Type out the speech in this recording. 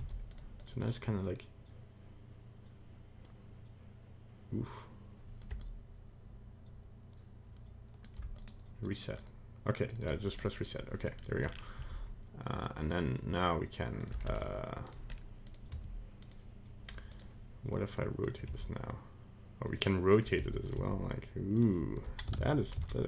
So now it's kind of like, oof. Reset. Okay, yeah, just press reset. Okay, there we go. And then now we can, what if I rotate this now? Oh, we can rotate it as well, like, ooh, that is